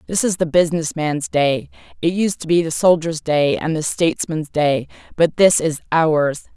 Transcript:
This is the businessman's day. It used to be the soldier's day and the statesman's day, but this is ours.